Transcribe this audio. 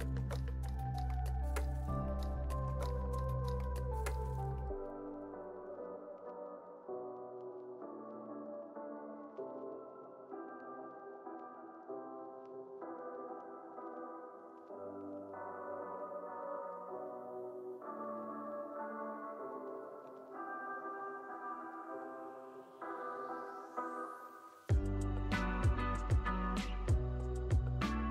(no speech)